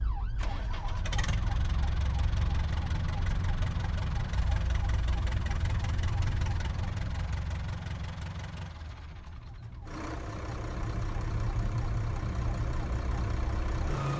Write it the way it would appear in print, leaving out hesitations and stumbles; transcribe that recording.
(no speech)